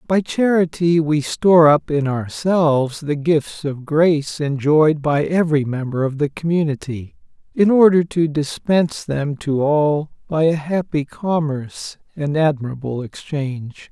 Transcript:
By charity we store up in ourselves the gifts of grace enjoyed by every member of the community, in order to dispense them to all by a happy commerce and admirable exchange.